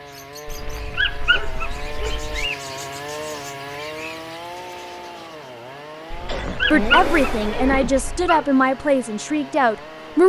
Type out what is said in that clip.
For everything, and I just stood up in my place and shrieked out, "Marie!"